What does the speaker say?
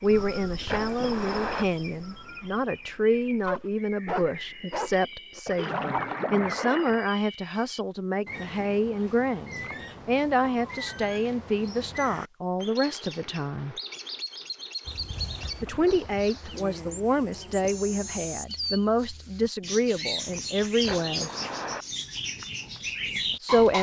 We were in a shallow little canyon. Not a tree, not even a bush, except sagebrush. In the summer, I have to hustle to make the hay and grass, and I have to stay and feed the stock all the rest of the time. The 28th was the warmest day we have had, the most disagreeable in every way. So